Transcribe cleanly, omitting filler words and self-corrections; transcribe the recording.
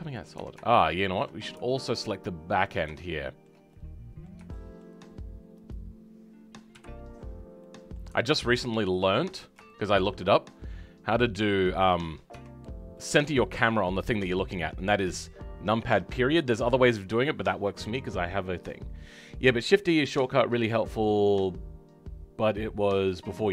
Coming out solid. Ah, you know what? We should also select the back end here. I just recently learnt, because I looked it up, how to do center your camera on the thing that you're looking at, and that is numpad period. There's other ways of doing it, but that works for me because I have a thing. Yeah, but Shift D is shortcut really helpful, but it was before